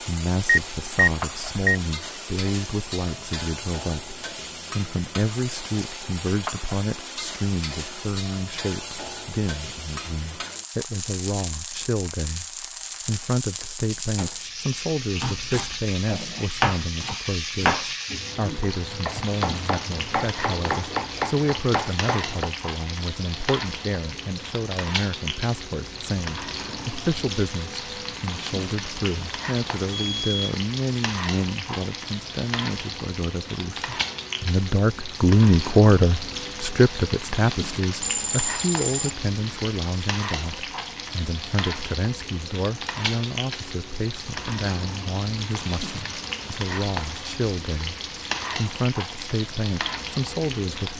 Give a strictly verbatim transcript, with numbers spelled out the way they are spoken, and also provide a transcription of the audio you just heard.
The massive facade of Smolny blazed with lights as we drove up, and from every street converged upon it streams of hurrying shapes, dim in the gloom. It was a raw, chill day. In front of the State Bank, some soldiers with fixed bayonets were standing at the closed gates. Our papers from Smolny had no effect, however, so we approached another colored salon with an important air and showed our American passports, saying, "Official business," and shouldered through. Naturally, there are many, many who have been standing waiting for the revolution. In the dark, gloomy corridor, stripped of its tapestries, a few old attendants were lounging about, and in front of Kerensky's door, a young officer paced up and down, gnawing his mushroom. It was a raw, chill day. In front of the State Bank, some soldiers with